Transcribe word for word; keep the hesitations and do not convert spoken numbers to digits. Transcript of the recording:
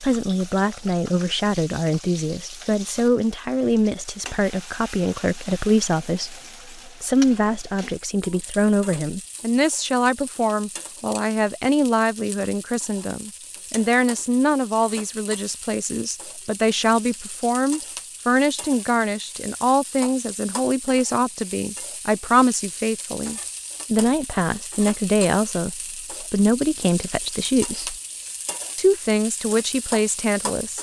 Presently a black night overshadowed our enthusiast, who had so entirely missed his part of copying clerk at a police office. Some vast object seemed to be thrown over him. And this shall I perform while I have any livelihood in Christendom, and there is none of all these religious places, but they shall be performed, furnished and garnished in all things as an holy place ought to be. I promise you faithfully. The night passed, the next day also, but nobody came to fetch the shoes. Two things to which he placed Tantalus,